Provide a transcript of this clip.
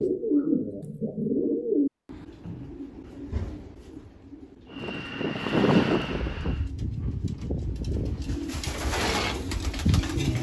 (no speech)